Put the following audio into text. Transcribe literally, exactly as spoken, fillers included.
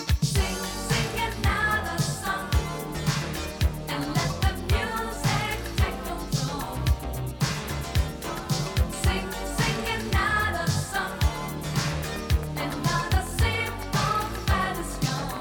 (no speech)